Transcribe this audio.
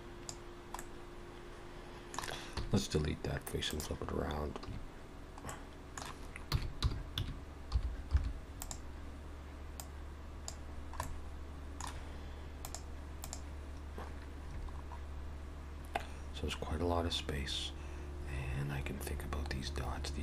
Let's delete that face and flip it around. So there's quite a lot of space, and I can think about these dots.